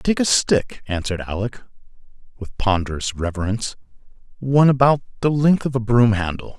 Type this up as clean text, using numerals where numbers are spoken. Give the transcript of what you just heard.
"Take a stick," answered Alec, with ponderous reverence, "one about the length of a broom handle.